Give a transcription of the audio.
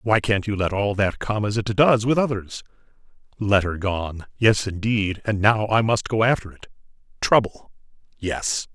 Why can't you let all that come as it does with others? Letter gone. Yes, indeed, and now I must go after it. Trouble. Yes.